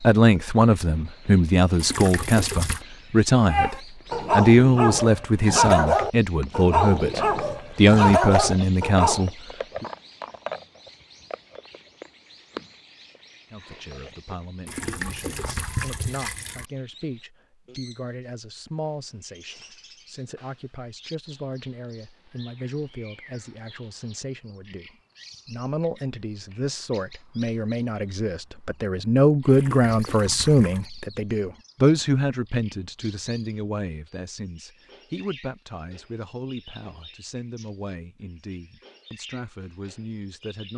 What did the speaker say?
At length one of them, whom the others called Caspar, retired, and the Earl was left with his son, Edward Lord Herbert, the only person in the castle of the parliamentary commissioners. And it's not, like inner speech, be regarded as a small sensation, since it occupies just as large an area in my visual field as the actual sensation would do. Nominal entities of this sort may or may not exist, but there is no good ground for assuming that they do. Those who had repented to the sending away of their sins, he would baptize with a holy power to send them away indeed. In Strafford was news that had not